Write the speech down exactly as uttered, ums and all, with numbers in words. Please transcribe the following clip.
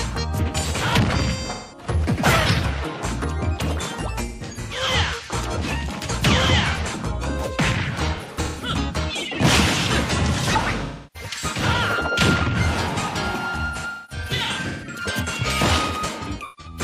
(no speech)